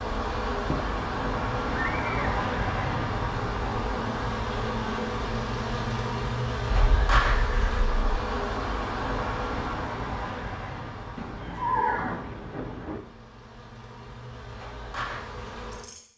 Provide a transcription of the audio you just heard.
(no speech)